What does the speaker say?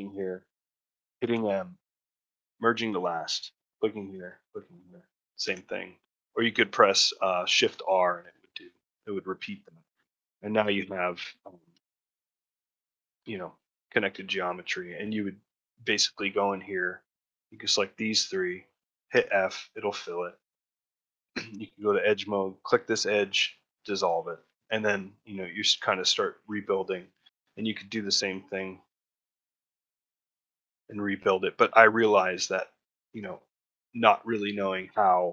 here, hitting merging the last, clicking here, same thing. Or you could press Shift R and it would repeat them. And now you have connected geometry, and you would basically go in here. You can select these three, hit F, it'll fill it. You can go to edge mode, click this edge, dissolve it, and then you kind of start rebuilding. And you could do the same thing and rebuild it. But I realized that not really knowing how